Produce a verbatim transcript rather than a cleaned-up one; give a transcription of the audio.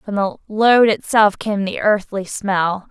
From the load itself came the earthly smell.